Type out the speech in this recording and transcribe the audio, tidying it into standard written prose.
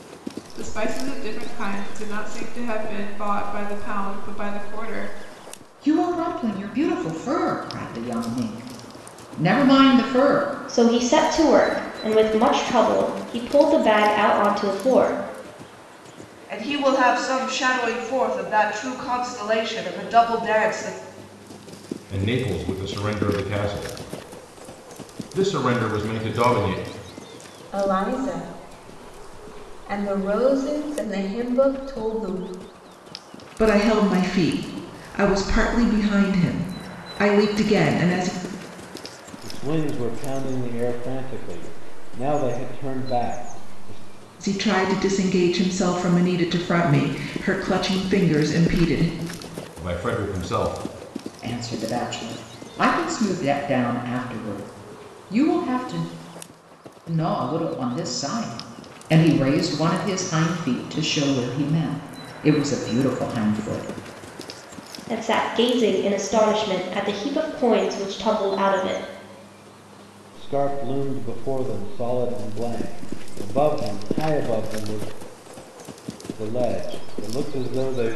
The spices of different kinds did not seem to have been bought by the pound, but by the quarter. "You are rumpling your beautiful fur," cried the young mink. "Never mind the fur." So he set to work, and with much trouble, he pulled the bag out onto the floor. "And he will have some shadowing forth of that true constellation of a double dance that..." And Naples with the surrender of the castle. This surrender was made to D'Aubigny. "Eliza. And the roses and the hymn book told them." But I held my feet. I was partly behind him. I leaped again, and as its wings were pounding the air frantically. Now they had turned back. As he tried to disengage himself from Anita to front me, her clutching fingers impeded. "By Frederick himself," answered the bachelor. "I can smooth that down afterward. You will have to gnaw a little on this side." And he raised one of his hind feet to show where he meant. It was a beautiful hind foot. And sat gazing in astonishment at the heap of coins which tumbled out of it. Scarp loomed before them, solid and blank. Above them, high above them, was the ledge. It looked as though they